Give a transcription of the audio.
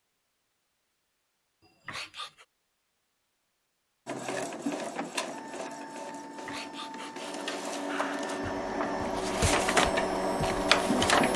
(no speech)